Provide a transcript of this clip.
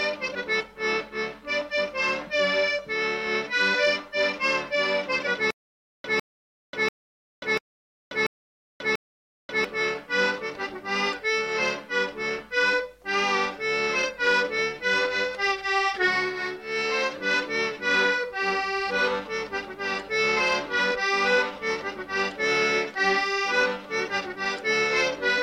(no speech)